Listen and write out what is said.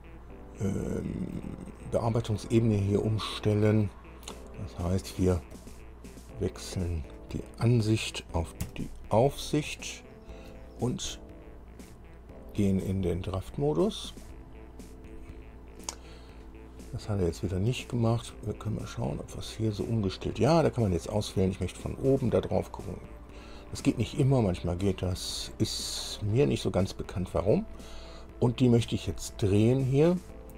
Bearbeitungsebene hier umstellen. Das heißt, wir wechseln die Ansicht auf die Aufsicht und gehen in den Draft-Modus. Das hat er jetzt wieder nicht gemacht. Wir können mal schauen, ob was hier so umgestellt. Ja, da kann man jetzt auswählen, ich möchte von oben da drauf gucken. Das geht nicht immer, manchmal geht das. Ist mir nicht so ganz bekannt, warum. Und die möchte ich jetzt drehen hier.